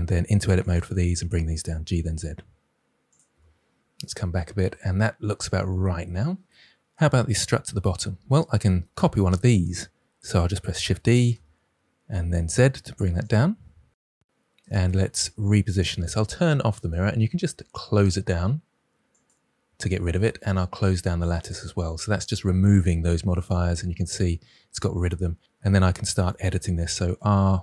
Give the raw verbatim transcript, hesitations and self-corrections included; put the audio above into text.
and then into edit mode for these and bring these down, G then Z. Let's come back a bit, and that looks about right now. How about these struts at the bottom? Well, I can copy one of these. So I'll just press Shift D and then Z to bring that down. And let's reposition this. I'll turn off the mirror, and you can just close it down to get rid of it, and I'll close down the lattice as well. So that's just removing those modifiers, and you can see it's got rid of them. And then I can start editing this. So R